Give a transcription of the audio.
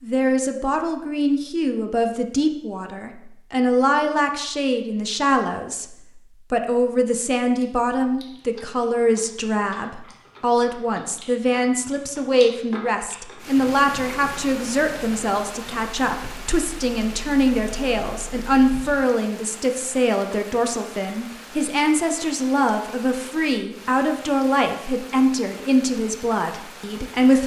There is a bottle-green hue above the deep water, and a lilac shade in the shallows, but over the sandy bottom the color is drab. All at once the van slips away from the rest, and the latter have to exert themselves to catch up, twisting and turning their tails and unfurling the stiff sail of their dorsal fin. His ancestors' love of a free, out-of-door life had entered into his blood, and with